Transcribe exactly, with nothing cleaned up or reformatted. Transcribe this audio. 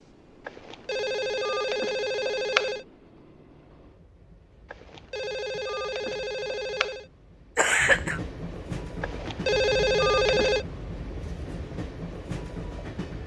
(no speech)